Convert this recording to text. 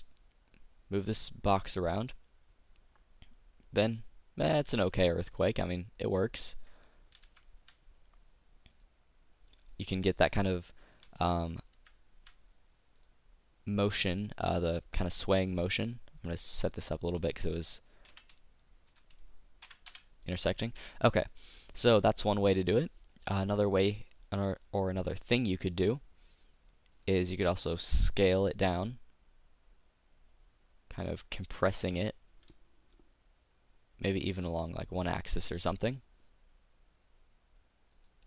move this box around, then it's an okay earthquake. I mean, it works. You can get that kind of motion, the kind of swaying motion. I'm going to set this up a little bit because it was intersecting. Okay, so that's one way to do it. Another way, or another thing you could do, is you could also scale it down, kind of compressing it, maybe even along like one axis or something.